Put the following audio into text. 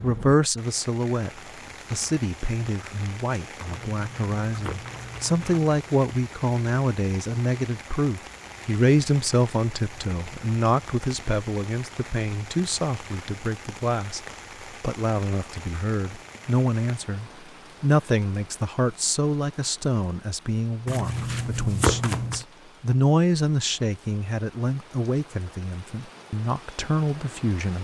Reverse of a silhouette. A city painted in white on a black horizon. Something like what we call nowadays a negative proof. He raised himself on tiptoe and knocked with his pebble against the pane too softly to break the glass, but loud enough to be heard. No one answered. Nothing makes the heart so like a stone as being warm between sheets. The noise and the shaking had at length awakened the infant. Nocturnal diffusion